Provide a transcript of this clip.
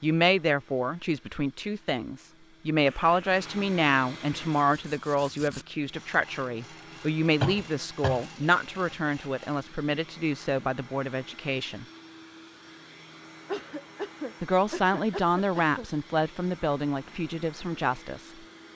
You may, therefore, choose between two things. You may apologize to me now and tomorrow to the girls you have accused of treachery, or you may leave this school, not to return to it unless permitted to do so by the Board of Education." The girls silently donned their wraps and fled from the building like fugitives from justice.